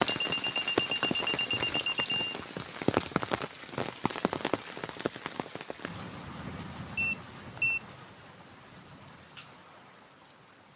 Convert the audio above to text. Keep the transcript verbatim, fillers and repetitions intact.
(no speech)